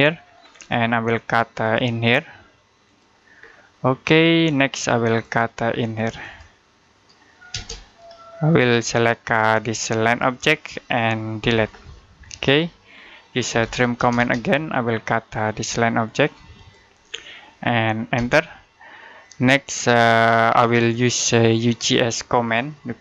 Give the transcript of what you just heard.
here, and I will cut in here. Okay, next I will cut in here. I will select this line object and delete. Okay, this trim command again. I will cut this line object and enter. Next, I will use UGS command